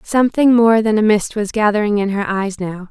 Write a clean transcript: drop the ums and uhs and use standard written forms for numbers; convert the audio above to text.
Something more than a mist was gathering in her eyes now.